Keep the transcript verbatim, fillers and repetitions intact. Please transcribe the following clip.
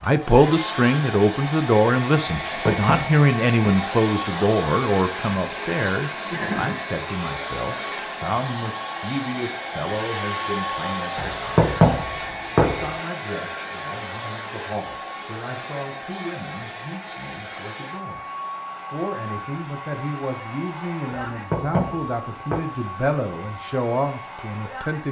I pulled the string that opened the door and listened, but not hearing anyone close the door or come upstairs, I said to myself, "Some mischievous fellow has been playing at the door." I got my dress and went into the hall, where I saw two women hastening toward the door. For anything but that he was using an unexampled opportunity to bellow and show off to an attentive